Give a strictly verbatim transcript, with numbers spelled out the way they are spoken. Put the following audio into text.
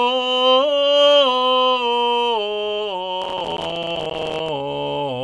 (no speech)